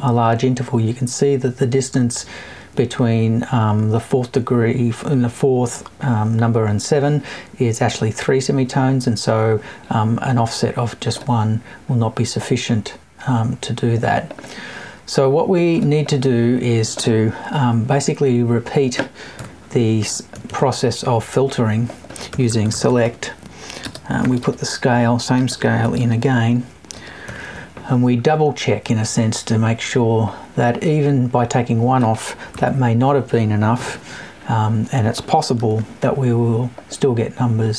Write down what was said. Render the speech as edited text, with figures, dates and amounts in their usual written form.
a large interval, you can see that the distance between the fourth degree and the fourth number and 7 is actually 3 semitones, and so an offset of just 1 will not be sufficient to do that. So what we need to do is to basically repeat the process of filtering using select. We put the scale, same scale, in again, and we double check in a sense to make sure that even by taking 1 off, that may not have been enough, and it's possible that we will still get numbers